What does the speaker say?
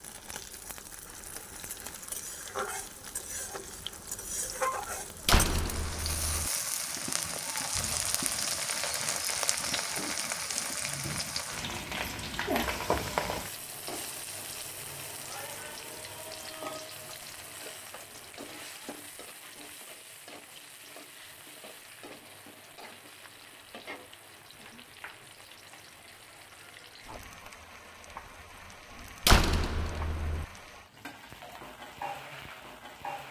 (no speech)